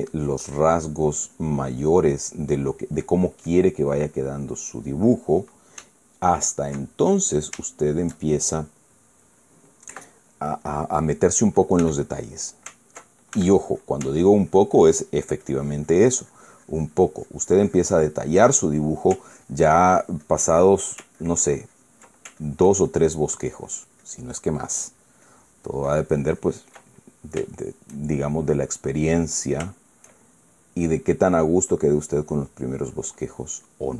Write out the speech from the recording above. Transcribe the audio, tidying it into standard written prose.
los rasgos mayores de cómo quiere que vaya quedando su dibujo. Hasta entonces usted empieza a meterse un poco en los detalles. Y ojo, cuando digo un poco es efectivamente eso, un poco. Usted empieza a detallar su dibujo ya pasados, no sé, 2 o 3 bosquejos, si no es que más. Todo va a depender, pues, digamos, de la experiencia y de qué tan a gusto quede usted con los primeros bosquejos o no.